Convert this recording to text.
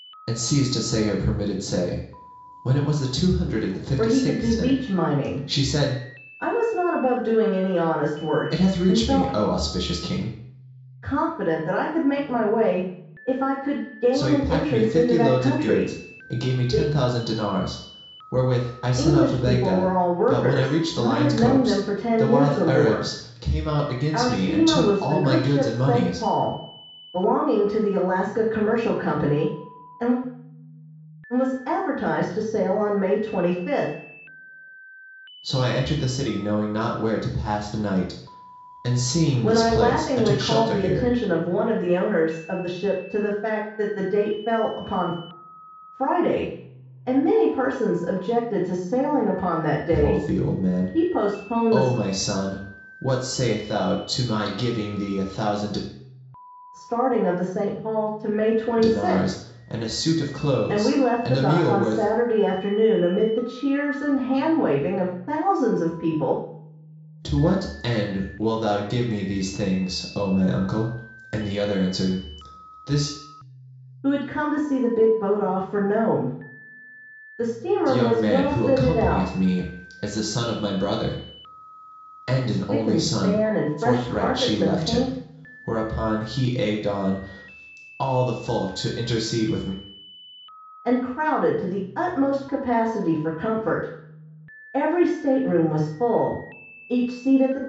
and ceased to say her permitted say. When it was the 256th For he could do beach mining. She said, I was not about doing any honest work. It hath reached me, O auspicious king. Confident that I could make my way if I could gain So he packed me 50 loads of goods and gave me 10,000 dinars, wherewith I set out for Baghdad. But when I reached the lion's coast, the wild Arabs came out against me and took all my goods and monies. Belonging to the Alaska Commercial Company, and was advertised to sail on May 25th. So I entered the city, knowing not where to pass the night, and seeing this place, I took shelter here. When I laughingly called the attention of one of the owners of the ship to the fact that the date fell upon Friday, and many persons objected to sailing upon that day, quoth the old man, he postponed O my son, what sayest thou to my giving thee 1,000 starting of the St. Paul to May 26th, and a suit of clothes, and we left the dock on Saturday afternoon amid the cheers and hand-waving of thousands of people. To what end wilt thou give me these things, O my uncle? And the other answered, This who had come to see the big boat off for Nome. The steamer was young man who accompanieth me as the son of my brother, and an only son, forthright she left him. Whereupon he egged on all the folk to intercede with me, and crowded to the utmost capacity for comfort. Every stateroom was full, each seat at the